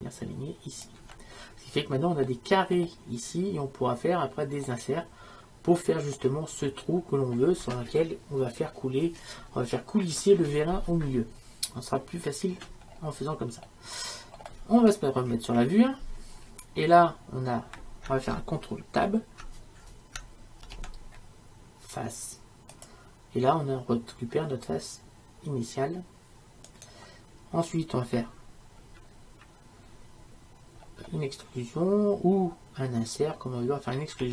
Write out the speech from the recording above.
vient s'aligner ici. Ce qui fait que maintenant on a des carrés ici et on pourra faire après des inserts pour faire justement ce trou que l'on veut, sur lequel on va faire couler, on va faire coulisser le vérin au milieu. On sera plus facile en faisant comme ça. On va se remettre sur la vue et là on va faire un CTRL tab, face, et là on récupère notre face initiale. Ensuite on va faire une extrusion ou un insert, comme on va faire une extrusion.